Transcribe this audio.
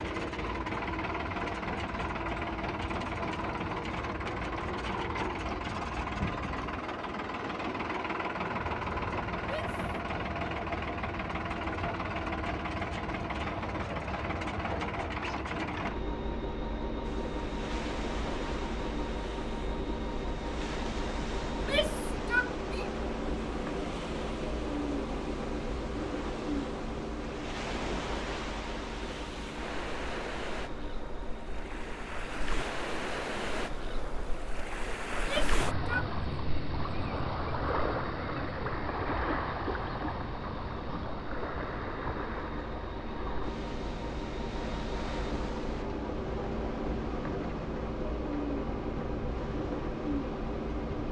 (no speech)